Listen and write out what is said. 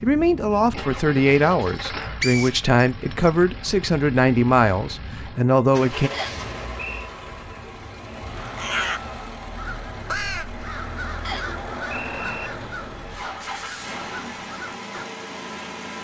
It remained aloft for 38 hours, during which time it covered 690 miles, and although it came...